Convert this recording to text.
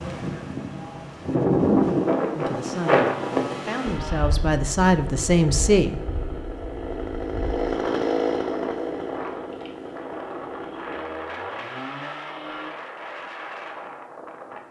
into the sun, found themselves by the side of the same sea.